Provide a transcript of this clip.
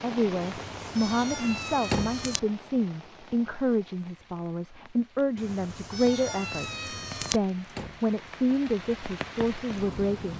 Everywhere, Muhammad himself might have been seen, encouraging his followers and urging them to greater efforts. Then, when it seemed as if his forces were breaking,